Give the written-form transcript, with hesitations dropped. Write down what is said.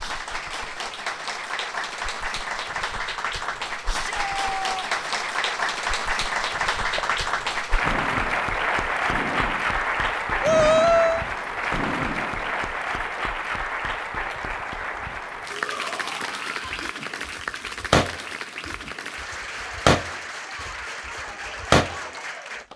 (no speech)